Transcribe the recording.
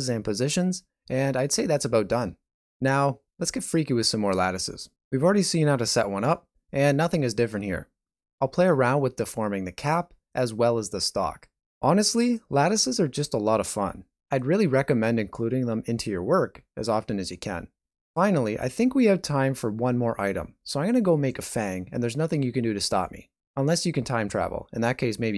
and positions, and I'd say that's about done. Now, let's get freaky with some more lattices. We've already seen how to set one up, and nothing is different here. I'll play around with deforming the cap as well as the stock. Honestly, lattices are just a lot of fun. I'd really recommend including them into your work as often as you can. Finally, I think we have time for one more item, so I'm going to go make a fang, and there's nothing you can do to stop me. Unless you can time travel. In that case, maybe